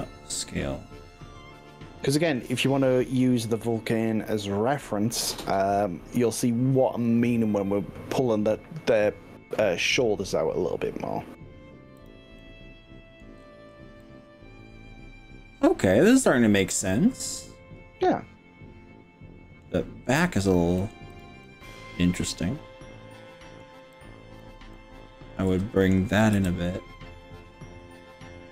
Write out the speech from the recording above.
scale. Because again, if you want to use the Vulcan as a reference, you'll see what I'm meaning when we're pulling their shoulders out a little bit more. Okay, this is starting to make sense. Yeah. The back is a little interesting. I would bring that in a bit.